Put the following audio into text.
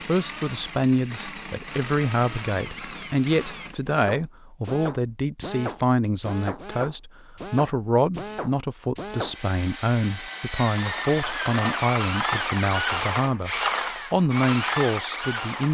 First were the Spaniards at every harbour gate, and yet today, of all their deep-sea findings on that coast, not a rod, not a foot does Spain own, occupying a fort on an island at the mouth of the harbour. On the main shore stood the